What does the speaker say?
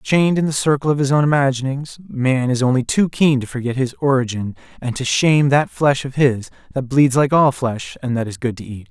Chained in the circle of his own imaginings, man is only too keen to forget his origin and to shame that flesh of his that bleeds like all flesh and that is good to eat.